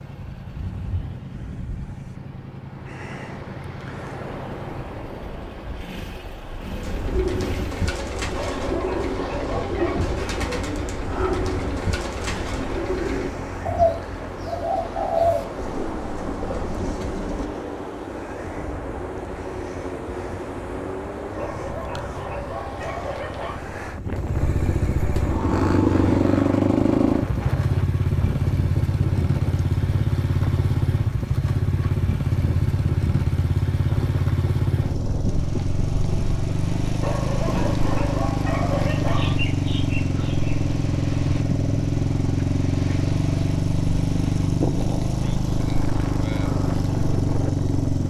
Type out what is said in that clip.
(no speech)